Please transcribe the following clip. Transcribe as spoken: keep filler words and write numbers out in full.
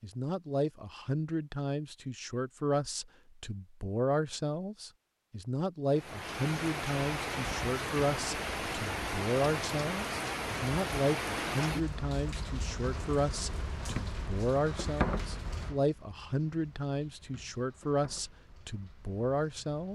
Is not life a hundred times too short for us to bore ourselves? Is not life a hundred times too short for us to bore ourselves? Is not life a hundred times too short for us to bore ourselves? Life a hundred times too short for us to bore ourselves?